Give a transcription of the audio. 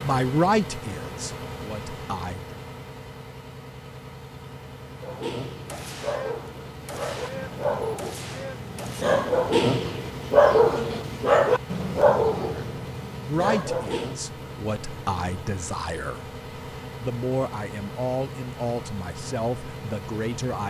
By right is what I Right is what I desire. The more I am all in all to myself, the greater I